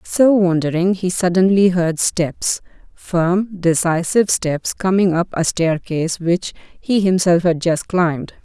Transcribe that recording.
So wondering, he suddenly heard steps, firm, decisive steps coming up a staircase which he himself had just climbed.